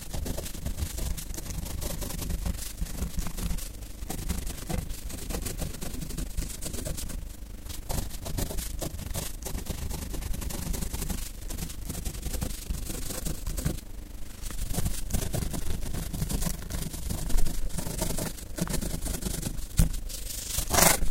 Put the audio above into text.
(no speech)